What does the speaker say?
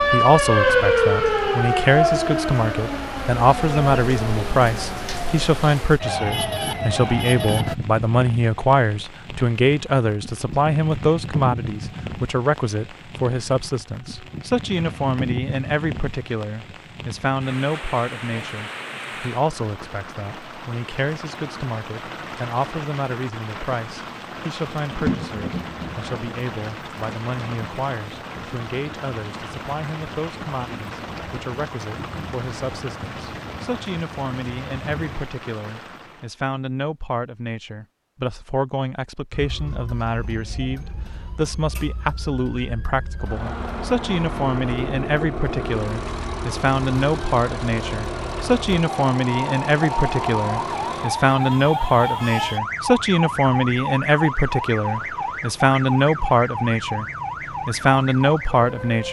He also expects that, when he carries his goods to market and offers them at a reasonable price, he shall find purchasers, and shall be able, by the money he acquires, to engage others to supply him with those commodities which are requisite for his subsistence. Such uniformity in every particular is found in no part of nature. He also expects that, when he carries his goods to market and offers them at a reasonable price, he shall find purchasers, and shall be able, by the money he acquires, to engage others to supply him with those commodities which are requisite for his subsistence. Such uniformity in every particular is found in no part of nature. But if the foregoing explication of the matter be received, this must be absolutely impracticable. Such uniformity in every particular is found in no part of nature. Such uniformity in every particular is found in no part of nature. Such uniformity in every particular is found in no part of nature. Is found in no part of nature.